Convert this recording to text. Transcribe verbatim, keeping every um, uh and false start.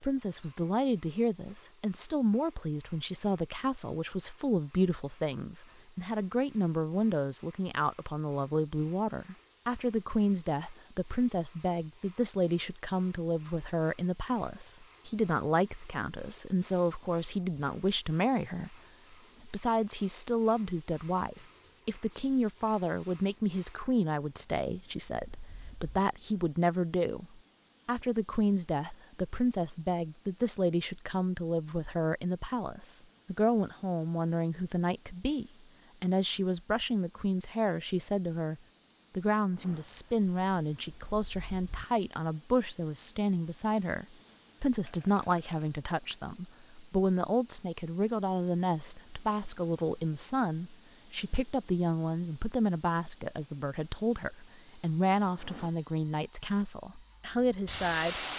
princess was delighted to hear this, and still more pleased when she saw the castle, which was full of beautiful things, and had a great number of windows looking out upon the lovely blue water. After the queen's death, the princess begged that this lady should come to live with her in the palace. He did not like the countess, and so of course he did not wish to marry her. Besides, he still loved his dead wife. "If the king your father would make me his queen, I would stay," she said, "but that he would never do." After the queen's death, the princess begged that this lady should come to live with her in the palace. The girl went home wondering who the knight could be, and as she was brushing the queen's hair, she said to her, the ground seemed to spin round, and she closed her hand tight on a bush that was standing beside her. The princess did not like having to touch them, but when the old snake had wriggled out of the nest to bask a little in the sun, she picked up the young ones and put them in a basket as the bird had told her, and ran off to find the Green Knight's castle. Hung at his side,